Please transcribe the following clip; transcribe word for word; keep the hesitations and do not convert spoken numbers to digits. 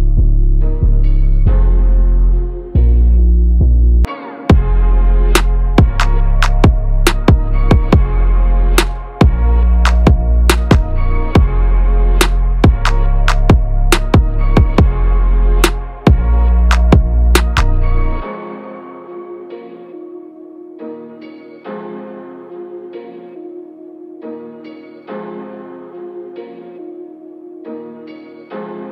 (no speech)